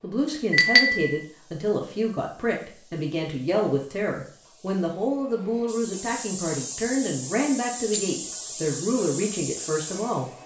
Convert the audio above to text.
The Blueskins hesitated until a few got pricked and began to yell with terror, when the whole of the Boolooroo's attacking party turned and ran back to the gate, their ruler reaching it first of all.